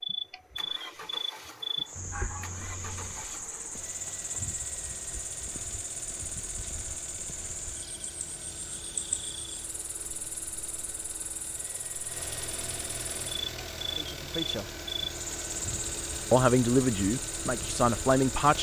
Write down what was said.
Feature. Or having delivered you, make you sign a flaming parchment